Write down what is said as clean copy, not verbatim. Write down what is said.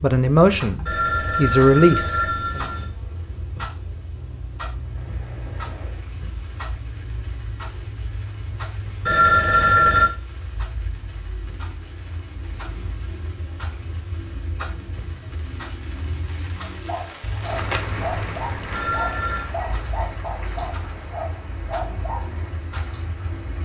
but an emotion is a release.